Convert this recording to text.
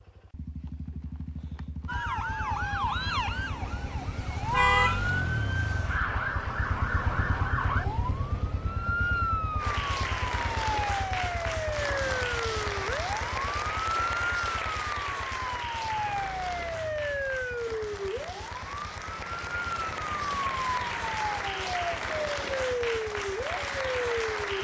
(no speech)